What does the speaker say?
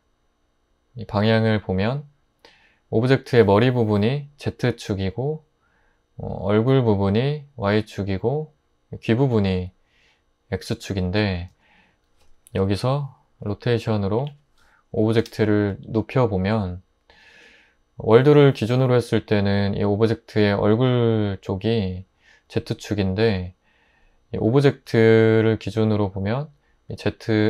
이 방향을 보면 오브젝트의 머리 부분이 Z축이고 얼굴 부분이 Y축이고 귀 부분이 X축인데 여기서 로테이션으로 오브젝트를 높여보면 월드를 기준으로 했을 때는 이 오브젝트의 얼굴 쪽이 Z축인데 이 오브젝트를 기준으로 보면 Z